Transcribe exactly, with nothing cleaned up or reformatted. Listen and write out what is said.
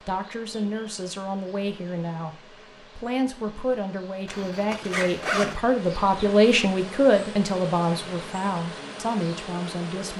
Doctors and nurses are on the way here now. Plans were put underway to evacuate what part of the population we could until the bombs were found. Some H bombs on dismal